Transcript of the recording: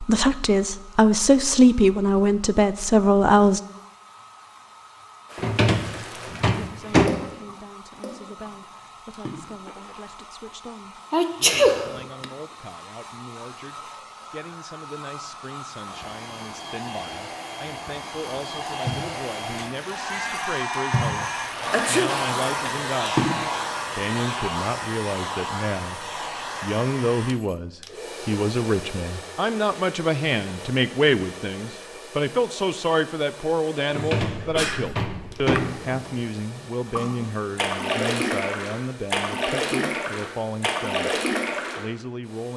The fact is, I was so sleepy when I went to bed several hours. It was only when I came down to answer the bell that I discovered I had left it switched on. Lying on an old cot out in the orchard, getting some of the nice spring sunshine on his thin body. I am thankful also for my little boy who never ceased to pray for his mother. Now my life is in God. Daniel could not realize that now, young though he was a rich man. I'm not much of a hand to make way with things, but I felt so sorry for that poor old animal that I killed him. Stood, half musing, Will Banion heard on the green side around the bend the click of a falling stone, lazily rolling.